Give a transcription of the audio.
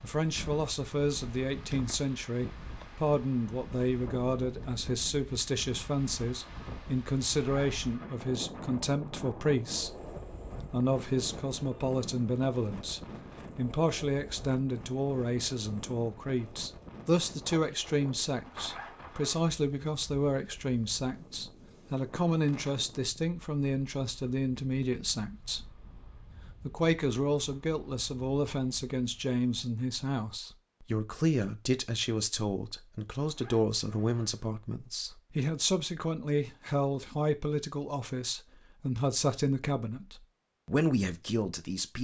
The French philosophers of the 18th century pardoned what they regarded as his superstitious fancies in consideration of his contempt for priests and of his cosmopolitan benevolence, impartially extended to all races and to all creeds. Thus the two extreme sects, precisely because they were extreme sects, had a common interest distinct from the interest of the intermediate sects. The Quakers were also guiltless of all offence against James and his house. Euryclea did as she was told, and closed the doors of the women's apartments. He had subsequently held high political office and had sat in the cabinet. "When we have killed these people,"